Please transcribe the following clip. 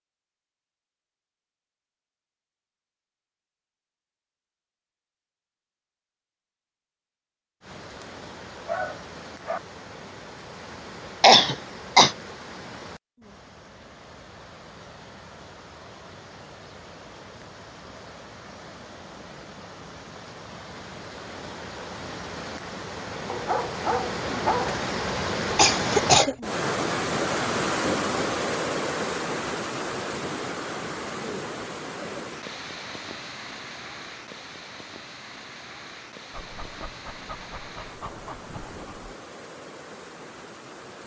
(no speech)